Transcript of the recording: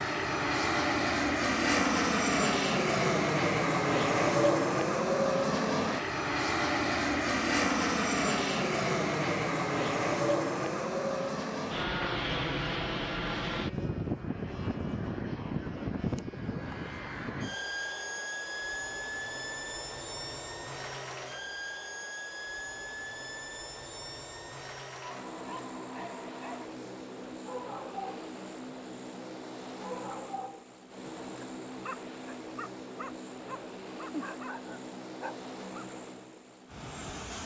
(no speech)